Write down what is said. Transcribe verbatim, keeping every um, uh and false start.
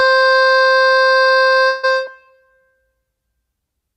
(no speech)